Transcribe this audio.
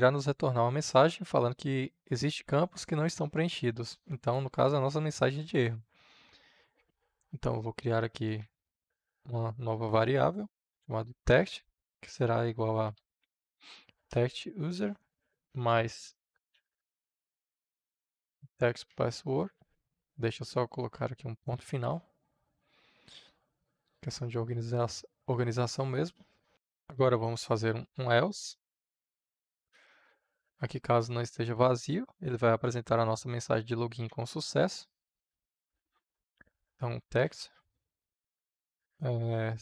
já nos retornar uma mensagem falando que existem campos que não estão preenchidos. Então, no caso, a nossa mensagem de erro. Então, eu vou criar aqui uma nova variável chamada text, que será igual a text user mais text password. Deixa eu só colocar aqui um ponto final. Questão de organização mesmo. Agora vamos fazer um else. Aqui, caso não esteja vazio, ele vai apresentar a nossa mensagem de login com sucesso. Então, text